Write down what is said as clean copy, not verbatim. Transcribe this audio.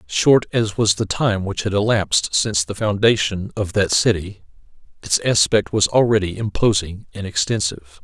Short as was the time which had elapsed since the foundation of that city, its aspect was already imposing and extensive.